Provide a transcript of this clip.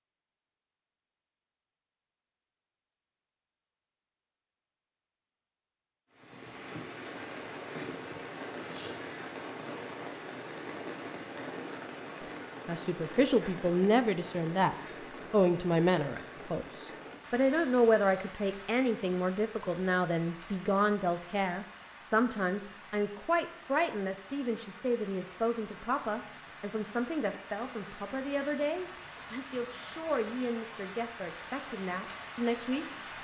Us superficial people never discern that, owing to my manner, I suppose. But I don't know whether I could take anything more difficult now than begone Belcaire. Sometimes I'm quite frightened that Stephen should say that he has spoken to Papa, and from something that fell from Papa the other day, I feel sure he and Mr. Guest are expecting that. Next week?